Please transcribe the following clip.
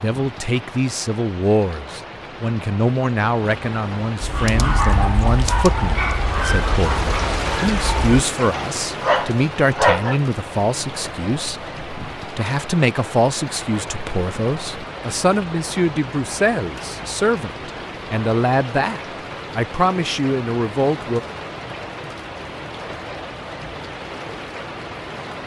Devil take these civil wars. One can no more now reckon on one's friends than on one's footmen, said Porthos. An excuse for us? To meet D'Artagnan with a false excuse? To have to make a false excuse to Porthos? A son of Monsieur de Broussel's servant, and a lad that. I promise you in a revolt will...